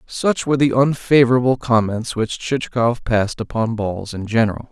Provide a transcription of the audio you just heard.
Such were the unfavorable comments which Chichikov passed upon balls in general.